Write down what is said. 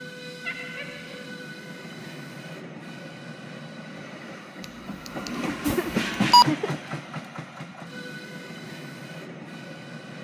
(no speech)